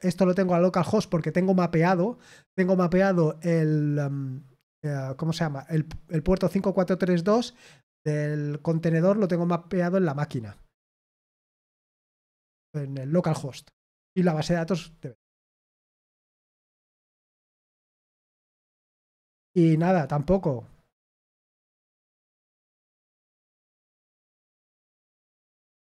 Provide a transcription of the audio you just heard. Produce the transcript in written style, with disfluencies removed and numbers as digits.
esto lo tengo a localhost porque tengo mapeado el, ¿cómo se llama? El puerto 5432 del contenedor, lo tengo mapeado en la máquina, en el localhost, y la base de datos y nada, tampoco.